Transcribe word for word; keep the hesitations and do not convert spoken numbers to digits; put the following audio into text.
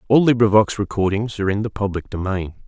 All LibriVox recordings are in the public domain.